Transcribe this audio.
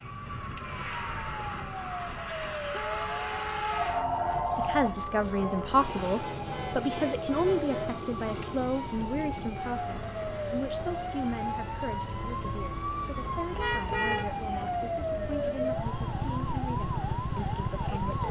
Because discovery is impossible, but because it can only be effected by a slow and wearisome process in which so few men have courage to persevere. For the third time, Margaret Wilmot was disappointed in the hope of seeing Henrietta, landscape upon which